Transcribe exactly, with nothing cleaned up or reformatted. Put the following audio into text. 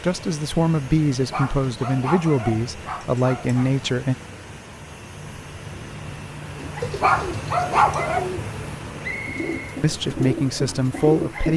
Just as the swarm of bees is composed of individual bees, alike in nature and mischief-making system full of petty